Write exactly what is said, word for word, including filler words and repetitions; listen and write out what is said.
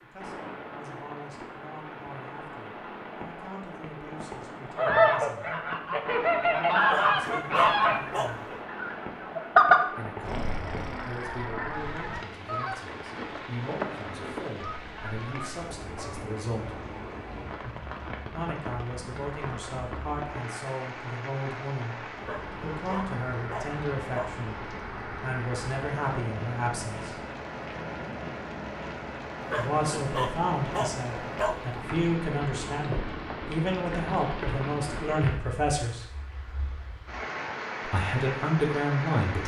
Custody was abolished long, long after, on account of the abuses pertaining substance as the result. Monica was devoting herself heart and soul to the old woman, who clung to her with tender affection and was never happy in her absence. It was so profound, he said, that few could understand it, even with the help of the most learned professors. I had an underground line between